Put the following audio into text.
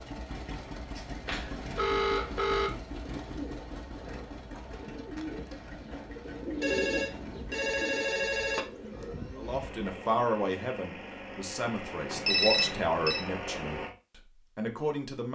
Aloft in a faraway heaven was Samothrace, the watchtower of Neptune. And according to the